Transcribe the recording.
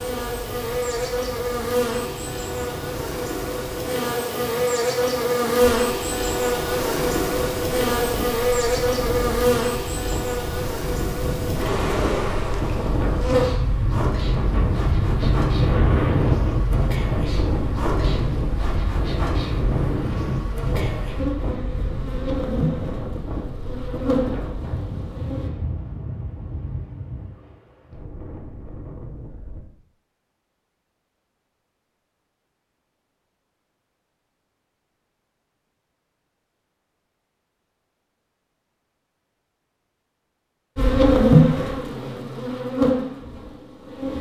(no speech)